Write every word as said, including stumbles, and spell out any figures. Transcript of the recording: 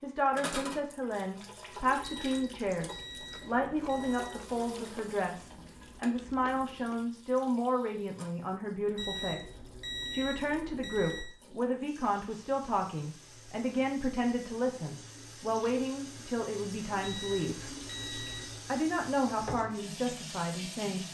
His daughter, Princess Helene, passed between the chairs, lightly holding up the folds of her dress, and the smile shone still more radiantly on her beautiful face. She returned to the group, where the Vicomte was still talking, and again pretended to listen, while waiting till it would be time to leave. I do not know how far he was justified in saying